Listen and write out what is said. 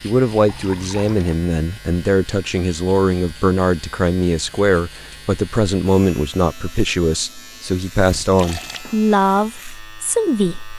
He would have liked to examine him then, and there touching his luring of Bernard to Crimea Square, but the present moment was not propitious, so he passed on. Love, Sylvie.